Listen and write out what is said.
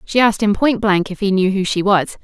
She asked him point blank if he knew who she was.